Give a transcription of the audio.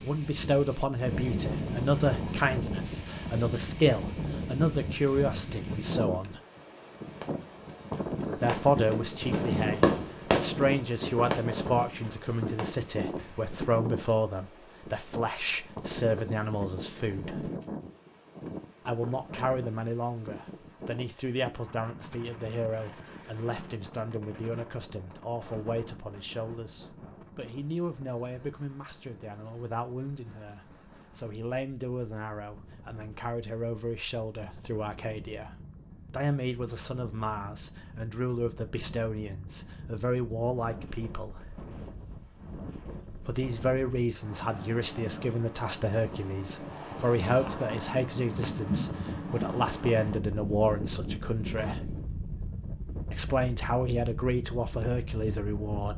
One bestowed upon her beauty, another kindness, another skill, another curiosity, and so on. Their fodder was chiefly hay, and strangers who had the misfortune to come into the city were thrown before them, their flesh serving the animals as food. I will not carry them any longer. Then he threw the apples down at the feet of the hero, and left him standing with the unaccustomed, awful weight upon his shoulders. But he knew of no way of becoming master of the animal without wounding her, so he lamed her with an arrow, and then carried her over his shoulder through Arcadia. Diomed was a son of Mars, and ruler of the Bistonians, a very warlike people. For these very reasons had Eurystheus given the task to Hercules, for he hoped that his hated existence would at last be ended in a war in such a country. Explained how he had agreed to offer Hercules a reward